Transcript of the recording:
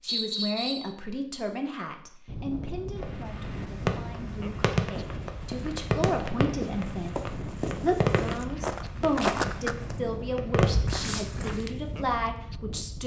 She was wearing a pretty turban hat, and pinned in front was a fine blue cockade, to which Flora pointed and said, "Look, girls!" Oh, did Sylvia wish that she had saluted a flag which stood